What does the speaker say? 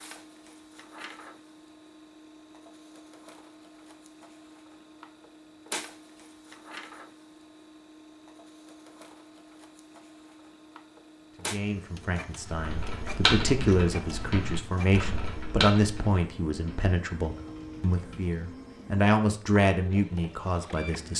Gain from Frankenstein the particulars of his creature's formation, but on this point he was impenetrable with fear, and I almost dread a mutiny caused by this